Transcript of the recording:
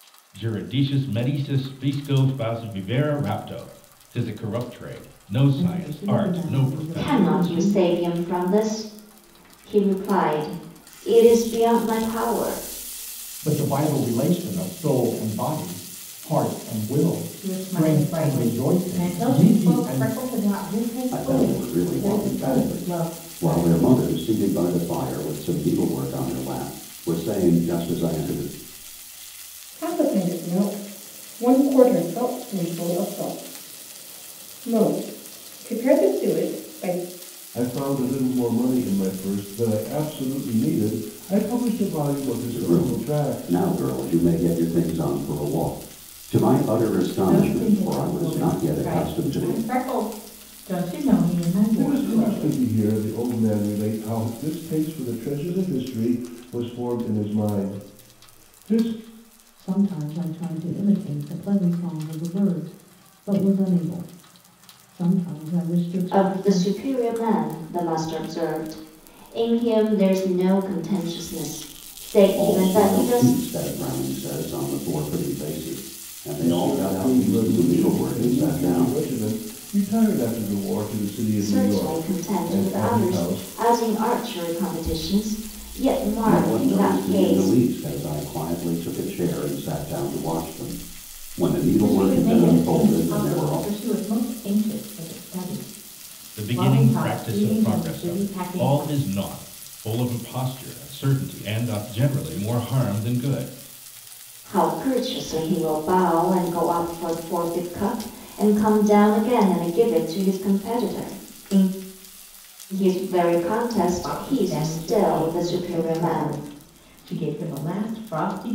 Juridicius medicis fisco fas vivere rapto. 'Tis a corrupt trade. No science, art, no profession. Cannot you save him from this? He replied, it is beyond my power. But the vital relation of soul and body, heart and will, strength and rejoicing. And those who spoke freckles about his I thought it was really walking fast. While their mothers, seated by the fire with some needlework on their lap, were saying just as I entered it. Half a pint of milk, 1/4 saltspoonful of salt. Mode. Prepare the suet by... I found a little more money in my purse than I absolutely needed. I published a volume of historical tracts. Now, girls, you may get your things on for a walk. To my utter astonishment, for I was not yet accustomed to it. Freckles. Don't you know he remembers? It was interesting to hear the old man relate how this taste for the treasures of history was formed in his mind. Sometimes I tried to imitate the pleasant song of the birds, but was unable. Sometimes I wished to... Of the superior man, the master observed, in him there's no contentiousness, save even that he does... that Browning says on the forfeiting basis, and they all got out to the needlework and sat down. Retired after the war to the city of New York. Certainly content with others, as in archery competitions, yet marked in that case. The least as I quietly took a chair and sat down to watch them. When the needlework had been unfolded and they were off. She was most anxious for the study. The beginning practice of progress of all is naught, full of imposture, uncertainty, and doth generally more harm than good. How courteously he will bow and go up for the forfeit cup, and come down again and give it to his competitor. In his very contest, he is still the superior man. She gave him a last frosty